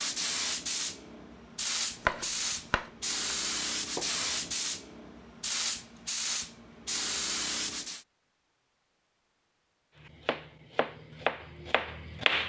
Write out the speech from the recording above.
(no speech)